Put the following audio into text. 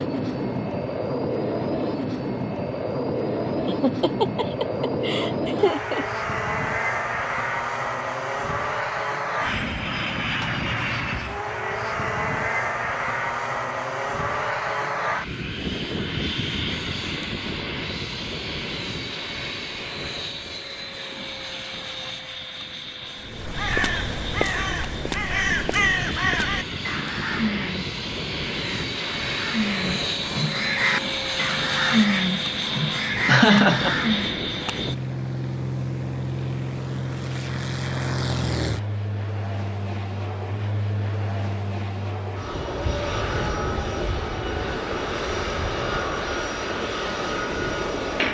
Mhm. Mhm. Mhm. Mhm.